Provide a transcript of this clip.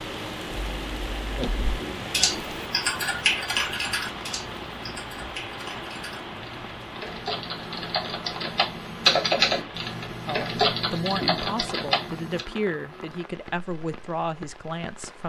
The more impossible did it appear that he could ever withdraw his glance from